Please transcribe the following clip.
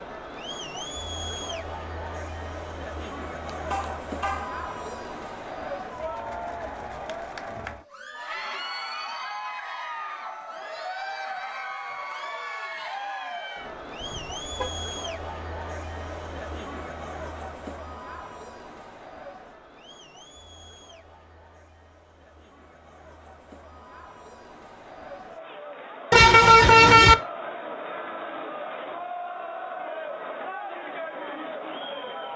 (no speech)